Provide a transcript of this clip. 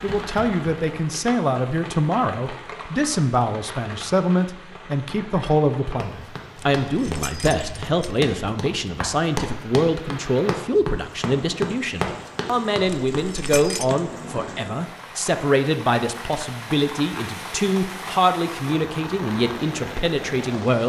It will tell you that they can sail out of here tomorrow, disembowel Spanish settlement, and keep the whole of the planet. I am doing my best to help lay the foundation of a scientific world control of fuel production and distribution. Are men and women to go on forever, separated by this possibility into two hardly communicating and yet interpenetrating worlds?